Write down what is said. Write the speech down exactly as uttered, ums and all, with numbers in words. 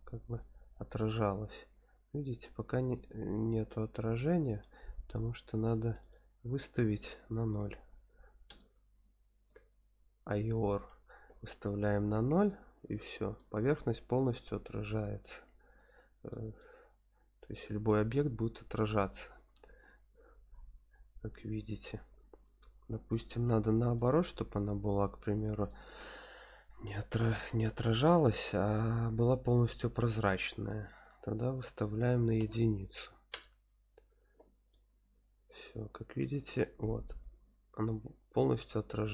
как бы отражалось. Видите, пока не, нету отражения, потому что надо выставить на ноль. ай о ар выставляем на ноль, и все. Поверхность полностью отражается. То есть любой объект будет отражаться. Как видите. Допустим, надо наоборот, чтобы она была, к примеру, не, отра... не отражалась, а была полностью прозрачная. Тогда выставляем на единицу. Все, как видите, вот. Она полностью отражается.